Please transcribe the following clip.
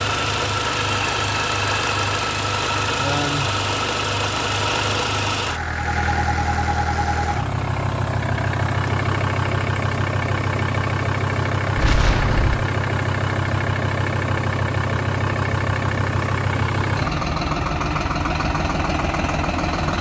(no speech)